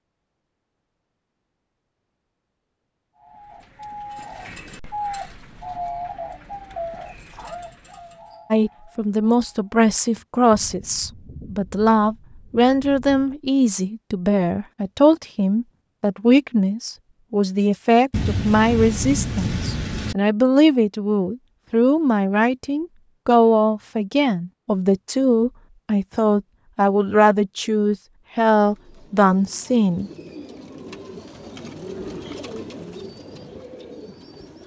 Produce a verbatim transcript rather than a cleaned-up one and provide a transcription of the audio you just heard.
From the most oppressive crosses, but love rendered them easy to bear. I told him that weakness was the effect of my resistance, and I believed it would, through my writing, go off again. Of the two, I thought I would rather choose hell than sin.